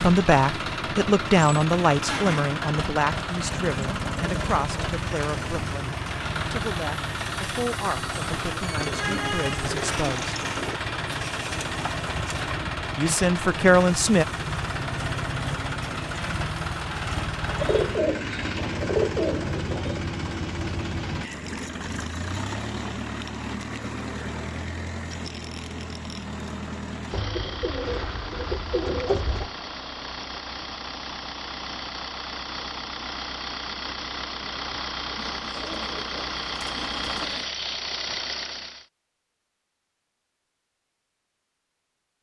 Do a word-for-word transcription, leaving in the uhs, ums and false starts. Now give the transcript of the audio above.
From the back, it looked down on the lights glimmering on the black East River and across to the flare of Brooklyn. To the left, the full arc of the fifty-ninth Street Bridge was exposed. You send for Carolyn Smith.